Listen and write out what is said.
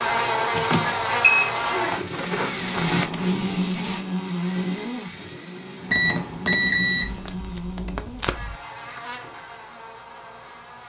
(no speech)